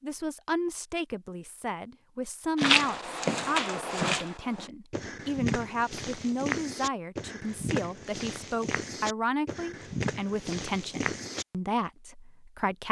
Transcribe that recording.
This was unmistakably said with some malice, obviously with intention, even perhaps with no desire to conceal that he spoke ironically and with intention. "That," cried